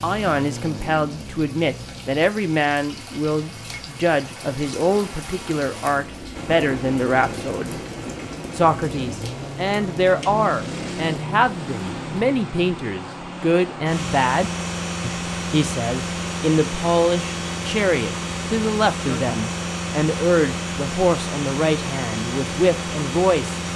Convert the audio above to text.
Ion is compelled to admit that every man will judge of his own particular art better than the rhapsode. Socrates: and there are, and have been, many painters, good and bad? He says, in the polished chariot to the left of them, and urged the horse on the right hand with whip and voice,